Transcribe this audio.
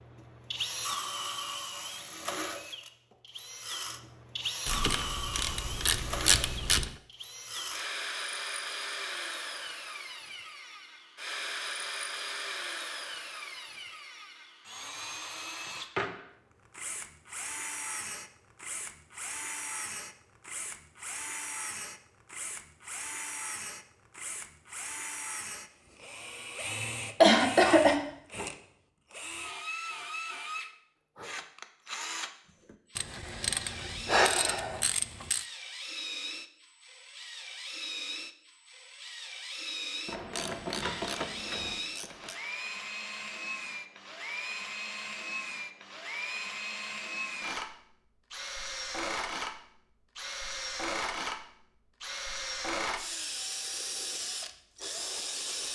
(no speech)